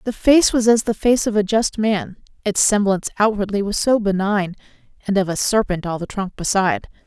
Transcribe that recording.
The face was as the face of a just man. Its semblance outwardly was so benign, and of a serpent all the trunk beside,